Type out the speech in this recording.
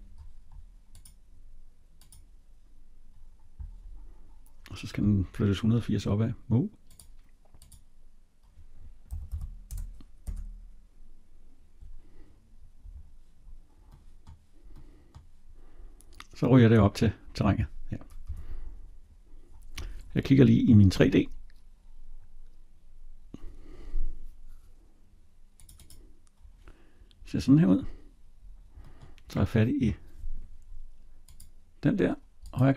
Og så skal den flyttes 180 opad. Move. Så ryger det op til terrænet her. Jeg kigger lige i min 3D. Ser sådan her ud. Så er jeg fat i den der.